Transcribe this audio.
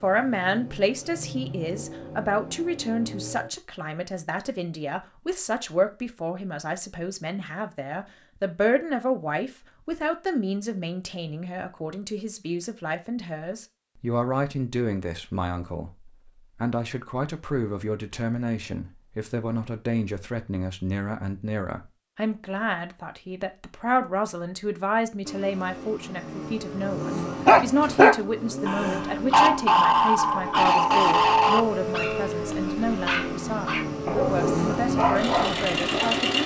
For a man, placed as he is, about to return to such a climate as that of India, with such work before him as I suppose men have there, the burden of a wife, without the means of maintaining her according to his views of life and hers." "You are right in doing this, my uncle, and I should quite approve of your determination if there were not a danger threatening us nearer and nearer." "I'm glad," thought he, "that the proud Rosalind, who advised me to lay my fortune at the feet of no one, is not here to witness the moment at which I take my place at my father's board, lord of my presence, and no land beside. The worse than the better for anything further that I could do